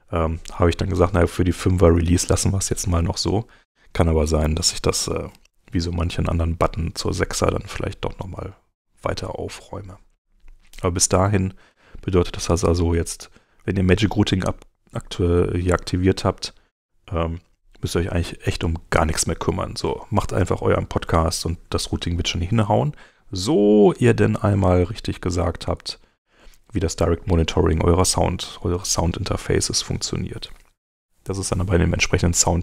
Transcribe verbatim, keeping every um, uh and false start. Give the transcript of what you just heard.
ähm, habe ich dann gesagt, naja, für die fünfer Release lassen wir es jetzt mal noch so. Kann aber sein, dass ich das, äh, wie so manchen anderen Button zur sechser dann vielleicht doch nochmal weiter aufräume. Aber bis dahin bedeutet das also jetzt, wenn ihr Magic Routing ab, aktuell hier aktiviert habt, ähm, müsst ihr euch eigentlich echt um gar nichts mehr kümmern. So, macht einfach euren Podcast und das Routing wird schon hinhauen. So ihr denn einmal richtig gesagt habt, wie das Direct Monitoring eurer Sound, eures Sound-Interfaces funktioniert. Das ist dann bei dem entsprechenden Sound